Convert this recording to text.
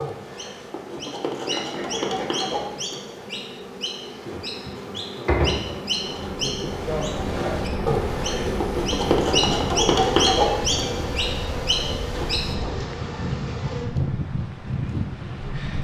(no speech)